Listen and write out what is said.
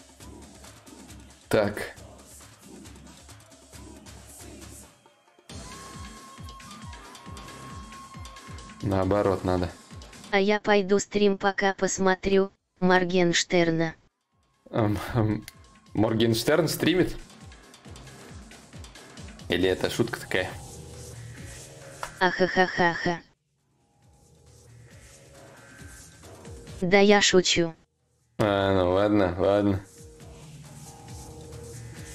Так. Наоборот надо. А я пойду стрим пока посмотрю Моргенштерна. Моргенштерн стримит? Или это шутка такая? Ахахахаха. Да я шучу. Ну ладно, ладно.